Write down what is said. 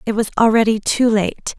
It was already too late.